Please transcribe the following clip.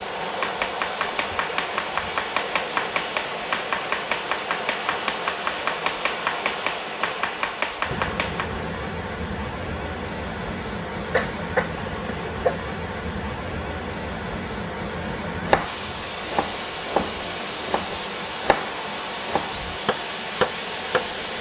(no speech)